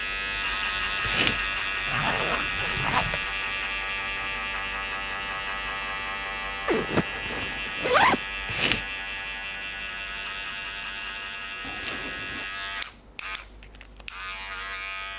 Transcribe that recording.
(no speech)